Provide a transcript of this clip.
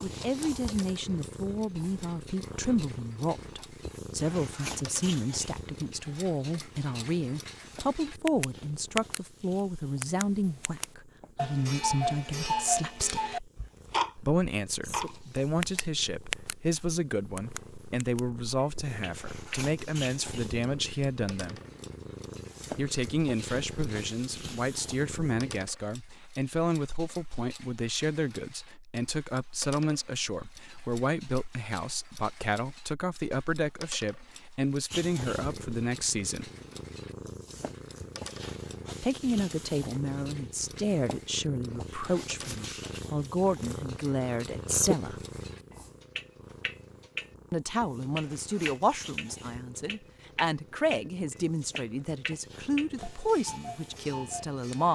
With every detonation, the floor beneath our feet trembled and rocked. Several fleets of seamen stacked against a wall at our rear toppled forward and struck the floor with a resounding whack, letting like some gigantic slapstick. Bowen answered. They wanted his ship. His was a good one, and they were resolved to have her, to make amends for the damage he had done them. Here taking in fresh provisions, White steered for Madagascar, and fell in with Hopeful Point where they shared their goods, and took up settlements ashore, where White built a house, bought cattle, took off the upper deck of ship, and was fitting her up for the next season. Taking another table, Marilyn had stared at Shirley reproachfully, while Gordon had glared at Stella. "A towel in one of the studio washrooms," I answered, "and Craig has demonstrated that it is a clue to the poison which kills Stella Lamar."